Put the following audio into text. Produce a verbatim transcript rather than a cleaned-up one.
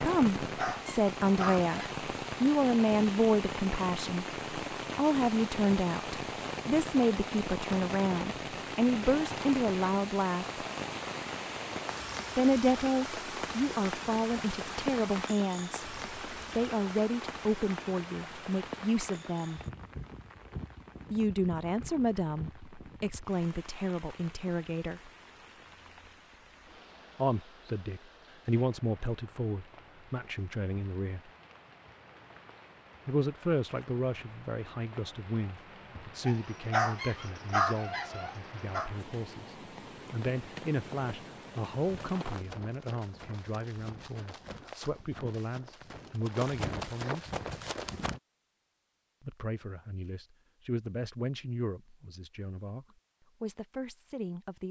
"Come," said Andrea, "you are a man void of compassion; I'll have you turned out." This made the keeper turn round, and he burst into a loud laugh. "Benedetto, you are fallen into terrible hands; they are ready to open for you; make use of them." "You do not answer, madame," exclaimed the terrible interrogator. "On," said Dick, and he once more pelted forward, Matcham trailing in the rear. It was at first like the rush of a very high gust of wind, but soon it became more definite and resolved itself into the galloping of horses, and then, in a flash, a whole company of men at arms came driving round the corner, swept before the lads, and were gone again upon the instant. But pray for her, an you list. She was the best wench in Europe, was this Joan of Arc. Was the first sitting of the